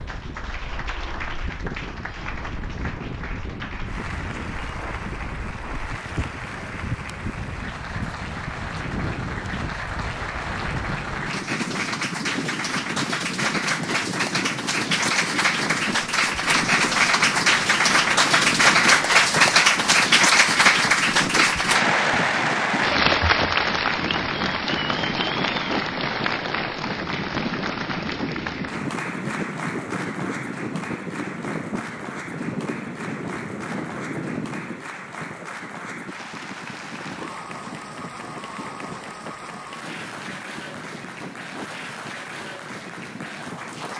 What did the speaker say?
(no speech)